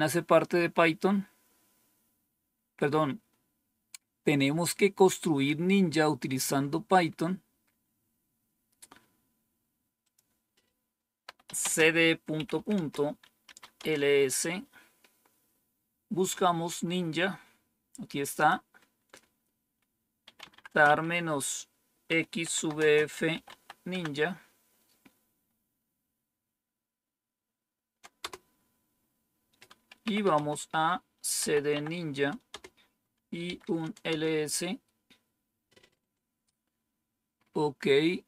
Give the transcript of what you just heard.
hace parte de Python. Perdón, tenemos que construir Ninja utilizando Python. cd.ls, buscamos Ninja, aquí está, tar-x sub f Ninja. Y vamos a cd Ninja y un ls. Ok,